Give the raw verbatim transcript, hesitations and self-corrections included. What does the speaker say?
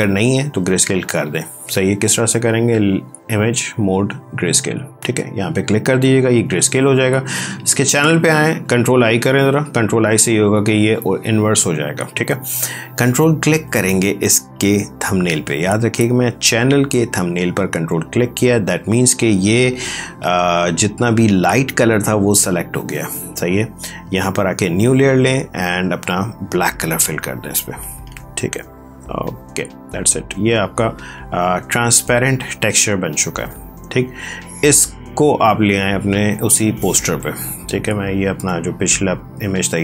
अगर नहीं है तो ग्रे स्केल कर दें। सही है, किस तरह से करेंगे, इमेज मोड ग्रे स्केल, ठीक है, यहाँ पे क्लिक कर दीजिएगा, ये ग्रे स्केल हो जाएगा। इसके चैनल पे आए, कंट्रोल आई करें ज़रा, कंट्रोल आई से ये होगा कि ये इन्वर्स हो जाएगा, ठीक है। कंट्रोल क्लिक करेंगे इसके थंबनेल पे, याद रखिएगा मैं चैनल के थंबनेल पर कंट्रोल क्लिक किया, दैट मीन्स कि ये आ, जितना भी लाइट कलर था वो सेलेक्ट हो गया। सही है, यहाँ पर आके न्यू लेयर लें एंड अपना ब्लैक कलर फिल कर दें इस पर, ठीक है। ओके, दैट्स इट, ये आपका ट्रांसपेरेंट टेक्सचर बन चुका है, ठीक। इसको आप ले आए अपने उसी पोस्टर पे, ठीक है। मैं ये अपना जो पिछला इमेज था